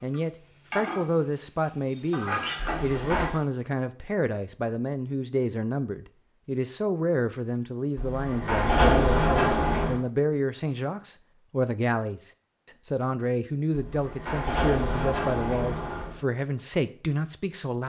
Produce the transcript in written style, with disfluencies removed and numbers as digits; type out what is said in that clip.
And yet, frightful though this spot may be, it is looked upon as a kind of paradise by the men whose days are numbered. It is so rare for them to leave the lion's den than the barrier Saint-Jacques or the galleys, said Andre, who knew the delicate sense of hearing possessed by the walls. For heaven's sake, do not speak so loud.